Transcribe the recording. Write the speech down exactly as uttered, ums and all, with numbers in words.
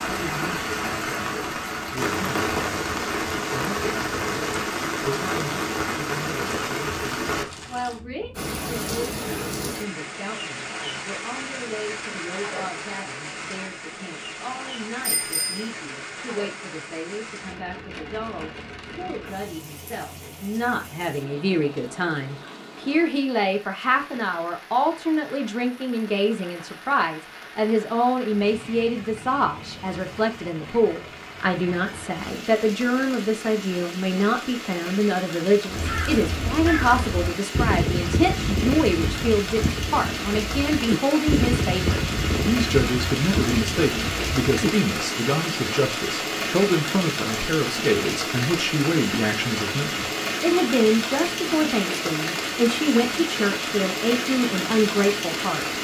While Rick and Wilson in the Scoutmaster were on their way to the old log cabin upstairs to camp all night if need be to wait for the sailors to come back with the dogs, poor Buddy himself was not having a very good time. Here he lay for half an hour, alternately drinking and gazing in surprise at his own emaciated visage as reflected in the pool. I do not say that the germ of this ideal may not be found in other religions. It is quite impossible to describe the intense joy which filled Dick's heart on again beholding his favorite. These judges could never be mistaken, because Venus, the goddess of justice, held in front of her a pair of scales in which she weighed the actions of men. It had been just before Thanksgiving, and she went to church with an aching and ungrateful heart.